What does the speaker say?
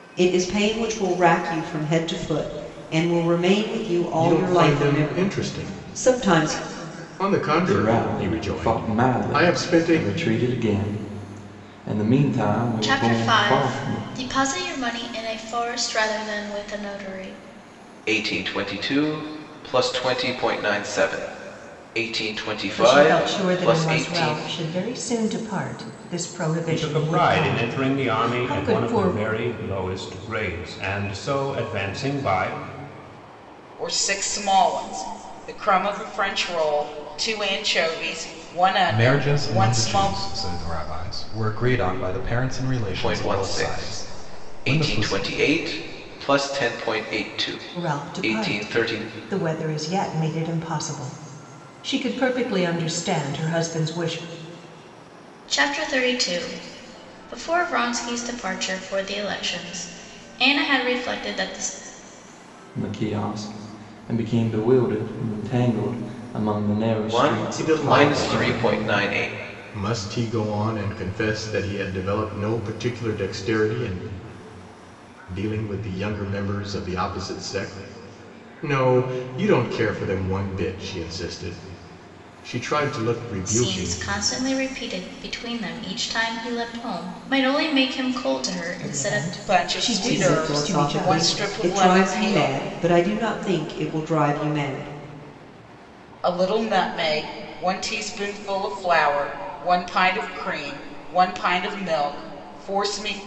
It is pain which will rack you from head to foot, and will remain with you all your life. You don't find them interesting? Sometimes. On the contrary, he rejoined. Fought madly. I have spent a... retreated again. In the meantime, we Chapter 5. Deposit your money in a forest rather than with a notary. 1822 plus 20.97. 1825 she felt sure that unless Ralph should very soon depart, this prohibition he took a pride in entering the army at one of the very lowest grades, and so advancing by... or 6 small ones, the crumb of a French roll, 2 anchovies, 1 onion, marriages and 1 small... said the rabbis, were agreed on by the parents and relations of both sides. 1828 plus 10.82. Ralph departed. 1830. The weather as yet made it impossible. She could perfectly understand her husband's wish. Chapter 32. Before Vronsky's departure for the elections, Anna had reflected that the kiosk and became bewildered and entangled among the narrow streets. Minus 3.98. Must he go on and confess that he had developed no particular dexterity in dealing with the younger members of the opposite sex? No, you don't care for them one bit, she insisted. She tried to look rebuking. Scenes constantly repeated between them each time he left home might only make him cold to her instead of a bunch of sweet herbs to each one strip of lemon peel. Mad, but I do not think it will drive you mad. A little nutmeg, 1 teaspoonful of flour, 1 pint of cream, 1 pint of milk, force meat